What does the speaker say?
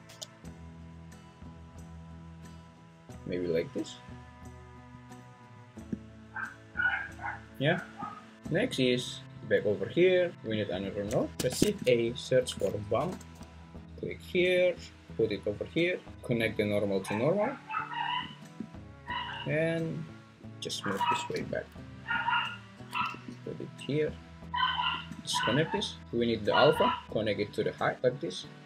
Maybe like this. Yeah. Next is back over here. We need another node. Press Shift A, search for bump. Click here, put it over here. Connect the normal to normal, and just move this way back. Put it here. Disconnect this. We need the alpha. Connect it to the high like this.